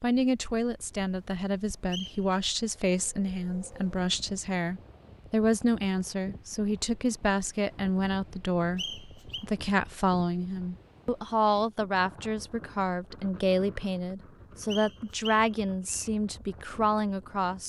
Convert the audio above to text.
Finding a toilet stand at the head of his bed, he washed his face and hands and brushed his hair. There was no answer, so he took his basket and went out the door, the cat following him. In the hall, the rafters were carved and gaily painted, so that dragons seemed to be crawling across